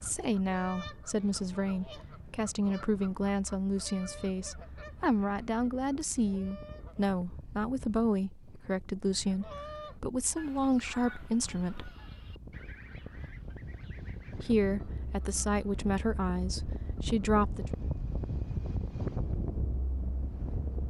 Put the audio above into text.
"Say now," said Mrs. Vrain, casting an approving glance on Lucien's face. "I'm right down glad to see you." "No, not with a bowie," corrected Lucien, "but with some long, sharp instrument." Here, at the sight which met her eyes, she dropped the